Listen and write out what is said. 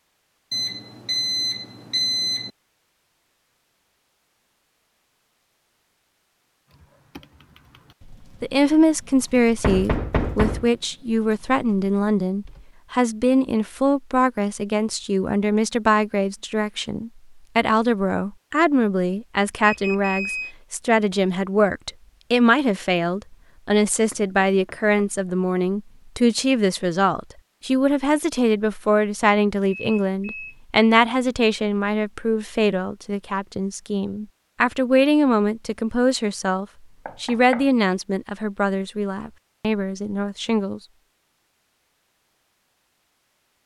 The infamous conspiracy with which you were threatened in London has been in full progress against you under Mr. Bygrave's direction at Aldeburgh. Admirably as Captain Ragg's stratagem had worked, it might have failed, unassisted by the occurrence of the morning, to achieve this result. She would have hesitated before deciding to leave England, and that hesitation might have proved fatal to the captain's scheme. After waiting a moment to compose herself, she read the announcement of her brother's relapse. Neighbors at North Shingles.